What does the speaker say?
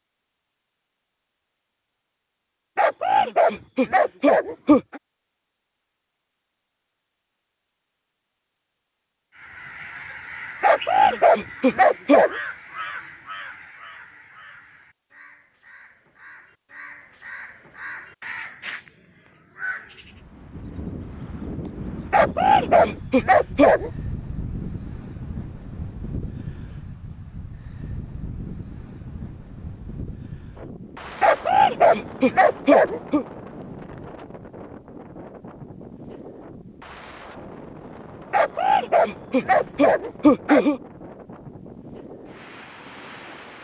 (no speech)